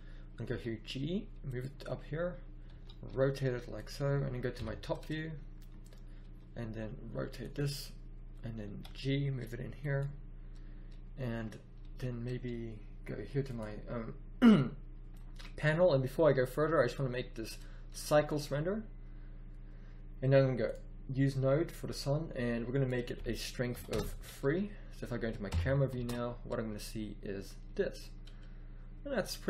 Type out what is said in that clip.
and go through G, move it up here, rotate it like so, and then go to my top view, and then rotate this, and then G, move it in here, and then maybe go here to my panel. And before I go further, I just want to make this cycles render, and then I'm going to go use node for the sun, and we're going to make it a strength of 3. So if I go into my camera view now, what I'm going to see is this, and that's pretty